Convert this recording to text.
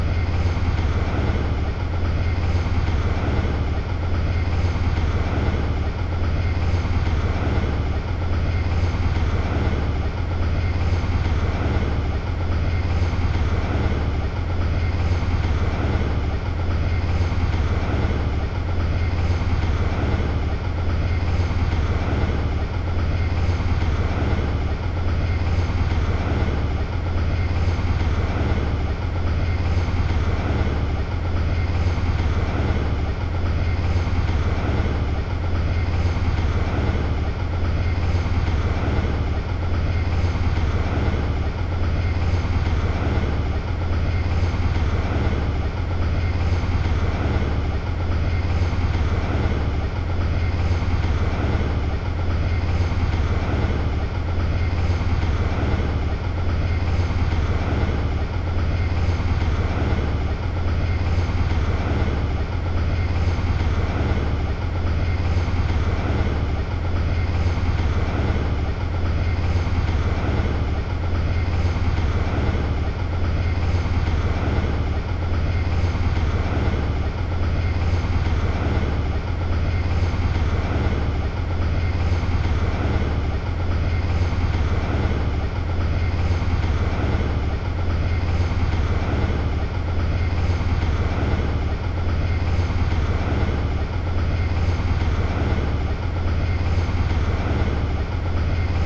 (no speech)